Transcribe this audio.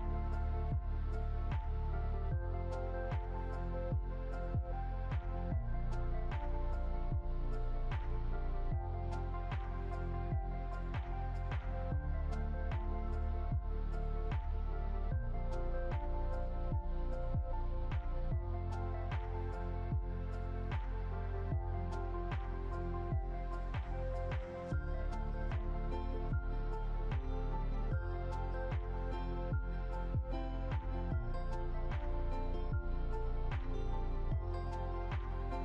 (no speech)